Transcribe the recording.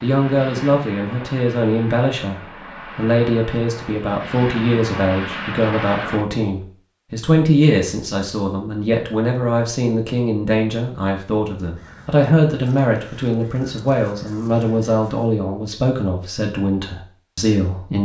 The young girl is lovely and her tears only embellish her. The lady appears to be about 40 years of age, the girl about 14. It's 20 years since I saw them, and yet whenever I have seen the king in danger, I have thought of them. But I heard that a marriage between the Prince of Wales and Mademoiselle d'Orléans was spoken of, said De Winter. Zeal,